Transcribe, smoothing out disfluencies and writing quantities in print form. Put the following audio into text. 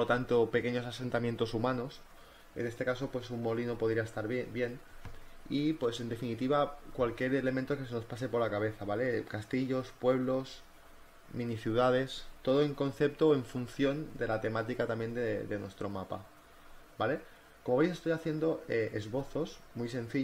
Por lo tanto, pequeños asentamientos humanos. En este caso, pues un molino podría estar bien. Y pues en definitiva, cualquier elemento que se nos pase por la cabeza, ¿vale? Castillos, pueblos, mini ciudades, todo en concepto o en función de la temática también de nuestro mapa, ¿vale? Como veis, estoy haciendo esbozos muy sencillos.